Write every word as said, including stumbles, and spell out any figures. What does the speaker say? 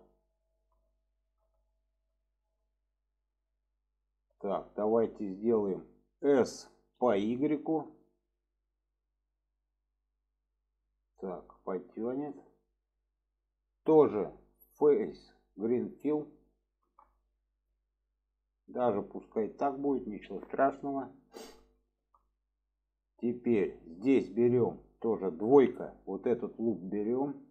Так, давайте сделаем S по Y. Так, потянет. Тоже Face Green Fill. Даже пускай так будет, ничего страшного. Теперь здесь берем тоже двойка. Вот этот луп берем.